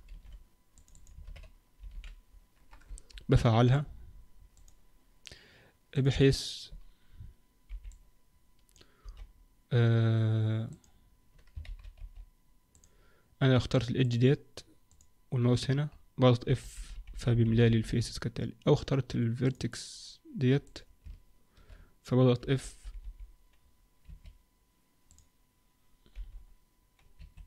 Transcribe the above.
بفعلها بحيث انا اخترت الإدج ديت والماوس هنا بضغط اف فبيملالي الفيسز كالتالي، او اخترت الفيرتكس ديت فبضغط اف